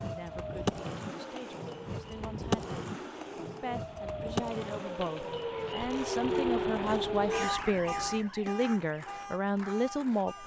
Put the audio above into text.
never could go to the stage one because they once had him. Beth had presided over both, and something of her housewifely spirit seemed to linger around the little mob